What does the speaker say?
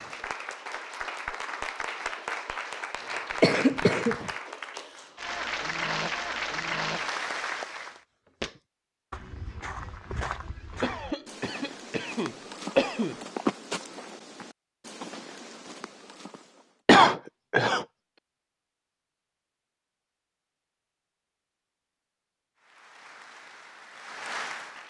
(no speech)